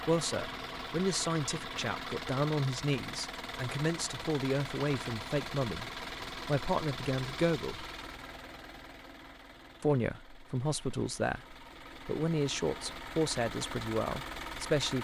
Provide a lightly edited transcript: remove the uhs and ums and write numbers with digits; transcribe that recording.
Well, sir, when this scientific chap got down on his knees and commenced to pull the earth away from the fake mummy, my partner began to gurgle. Fornia, from hospitals there, but when he is short, Horsehead is pretty well, especially